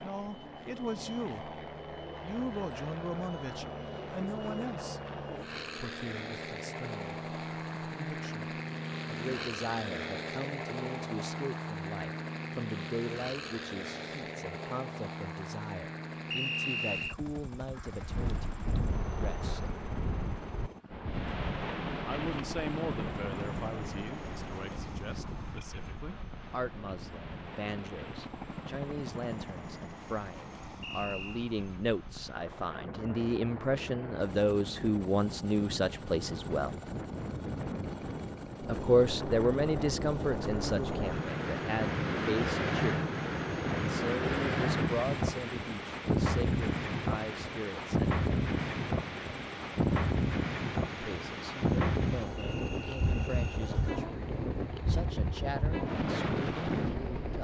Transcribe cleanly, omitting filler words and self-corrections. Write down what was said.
No, it was you. You, Rodion Romanovich, and no one else. Porfiry whispered sternly. Conviction. A great desire had come to me to escape from life, from the daylight which is heat and conflict and desire, into that cool night of eternity, rest. I wouldn't say more than fair there if I was you, Mr. Wake suggests, specifically. Art muslin, banjos, Chinese lanterns, and frying are leading notes, I find, in the impression of those who once knew such places well. Of course, there were many discomforts in such camping that had to be faced cheerfully, and so this broad sandy beach was sacred to high spirits and faces, branches of the tree. Such a chatter and screaming